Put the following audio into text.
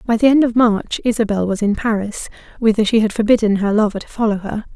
By the end of March, Isabelle was in Paris, whither she had forbidden her lover to follow her.